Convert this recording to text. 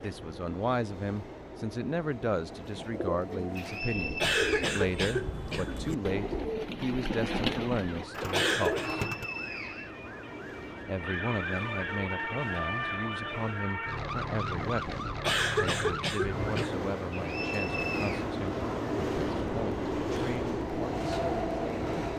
This was unwise of him, since it never does to disregard Lady's opinion. Later, but too late, he was destined to learn this to his cost. Every one of them had made up her mind to use upon him for every weapon, every exhibit whatsoever might chance to constitute the point of trade